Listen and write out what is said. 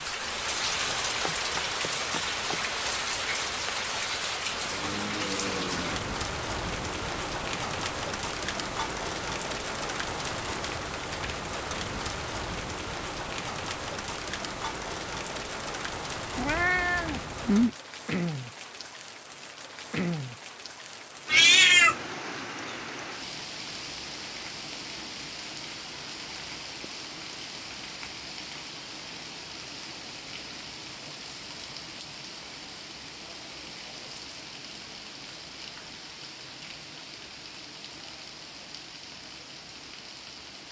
(no speech)